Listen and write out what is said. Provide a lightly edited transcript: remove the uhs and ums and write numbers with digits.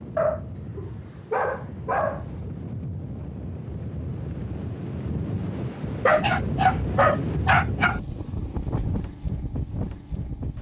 (no speech)